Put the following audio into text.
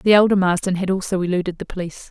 The elder Marsden had also eluded the police.